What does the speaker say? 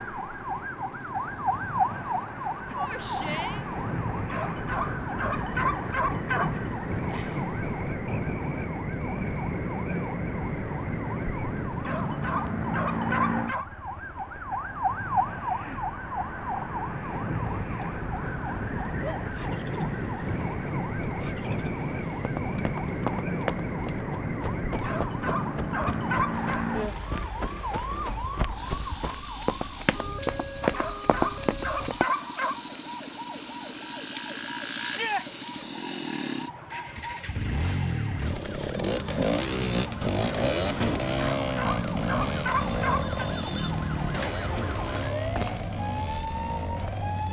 Poor Shay.